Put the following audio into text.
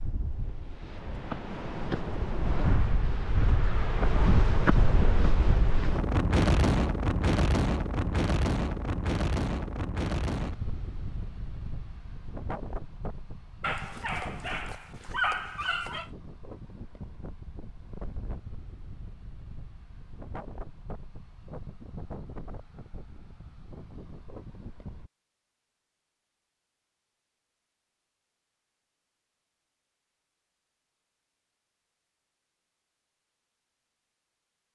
(no speech)